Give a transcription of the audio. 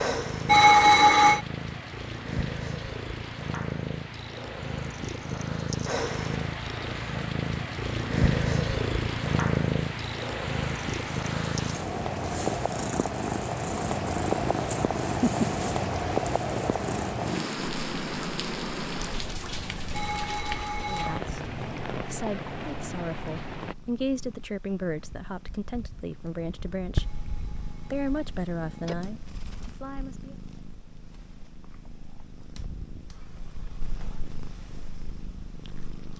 He sighed quite sorrowful, and gazed at the chirping birds that hopped contentedly from branch to branch. "They are much better off than I. To fly must be..."